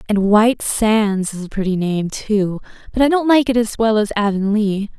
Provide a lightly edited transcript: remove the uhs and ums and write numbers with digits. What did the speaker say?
And White Sands is a pretty name too, but I don't like it as well as Avonlea.